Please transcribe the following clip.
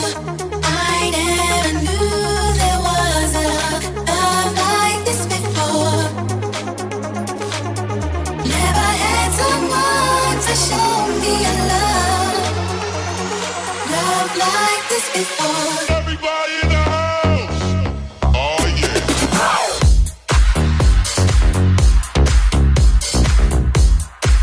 (no speech)